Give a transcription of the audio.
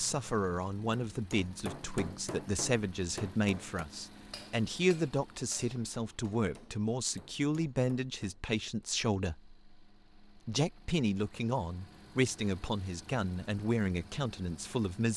sufferer on one of the beds of twigs that the savages had made for us, and here the doctor set himself to work to more securely bandage his patient's shoulder. Jack Penny looking on, resting upon his gun and wearing a countenance full of misery.